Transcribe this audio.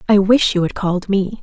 I wish you had called me.